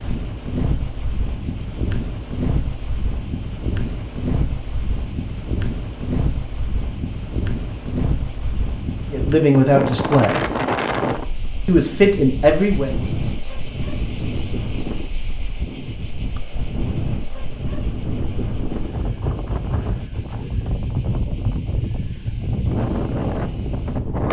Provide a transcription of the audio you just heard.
Living without display. He was fit in every way.